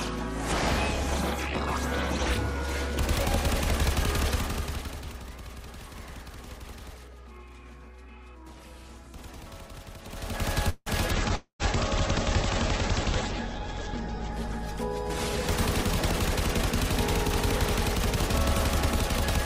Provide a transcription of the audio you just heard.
(no speech)